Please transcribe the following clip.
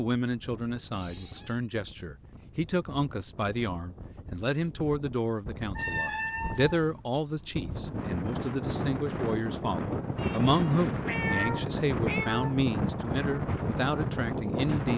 women and children aside with stern gesture, he took Uncas by the arm and led him toward the door of the council lodge. Thither all the chiefs and most of the distinguished warriors followed, among whom the anxious Heyward found means to enter without attracting any dangerous